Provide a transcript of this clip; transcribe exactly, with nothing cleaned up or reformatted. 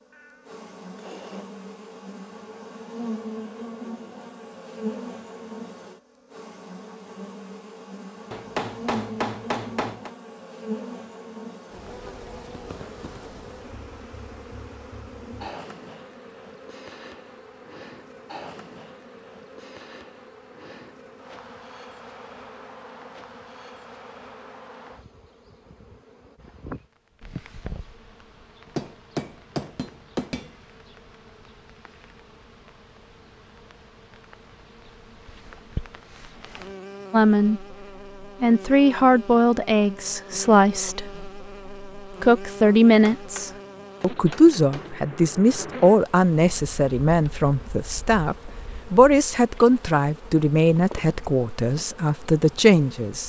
Lemon, and three hard-boiled eggs sliced. Cook thirty minutes. Kutuzov had dismissed all unnecessary men from the staff. Boris had contrived to remain at headquarters after the changes.